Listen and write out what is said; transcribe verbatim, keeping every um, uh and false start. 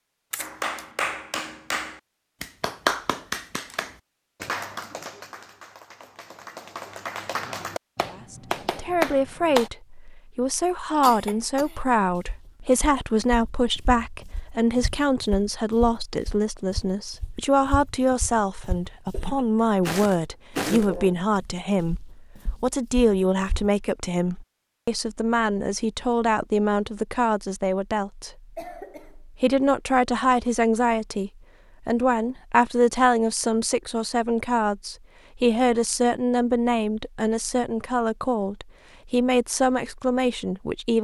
Terribly afraid. He was so hard and so proud. His hat was now pushed back, and his countenance had lost its listlessness. But you are hard to yourself, and, upon my word, you have been hard to him. What a deal you will have to make up to him. The face of the man as he told out the amount of the cards as they were dealt. He did not try to hide his anxiety, and when, after the telling of some six or seven cards, he heard a certain number named and a certain colour called, he made some exclamation which even